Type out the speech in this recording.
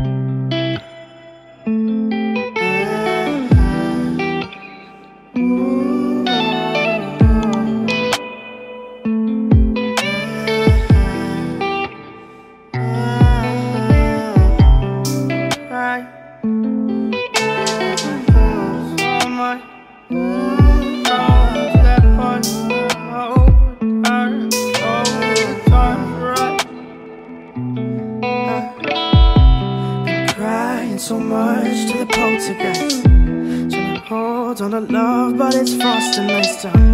So much to the poltergeist, trying to hold on to love, but it's frosting nice time.